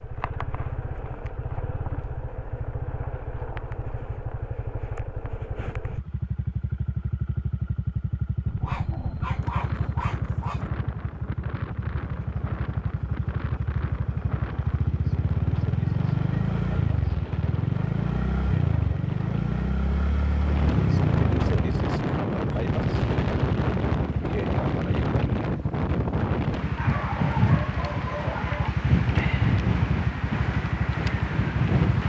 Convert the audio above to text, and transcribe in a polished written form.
(no speech)